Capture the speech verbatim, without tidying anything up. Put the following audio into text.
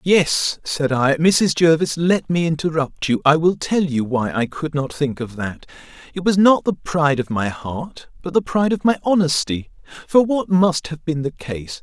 "Yes," said I. "Missus Jervis, let me interrupt you. I will tell you why I could not think of that. It was not the pride of my heart, but the pride of my honesty. For what must have been the case?